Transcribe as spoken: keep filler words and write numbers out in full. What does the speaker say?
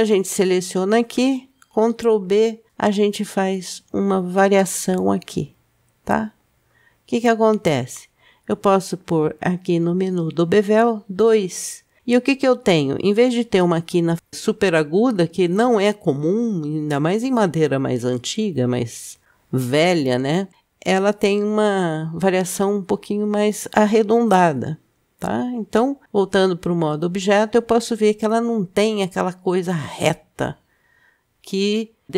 A gente seleciona aqui, control B, a gente faz uma variação aqui, tá? O que que acontece? Eu posso pôr aqui no menu do Bevel dois. E o que que eu tenho? Em vez de ter uma quina super aguda, que não é comum, ainda mais em madeira mais antiga, mais velha, né? Ela tem uma variação um pouquinho mais arredondada, tá? Então, voltando para o modo objeto, eu posso ver que ela não tem aquela coisa reta que